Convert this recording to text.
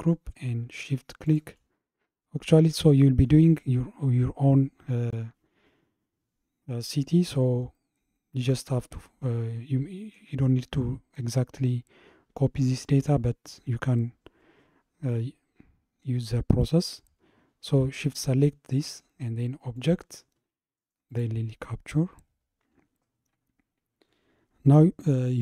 group and shift click. Actually, so you'll be doing your own city, so you just have to you don't need to exactly copy this data, but you can use the process. So shift select this and then object, then lily capture. Now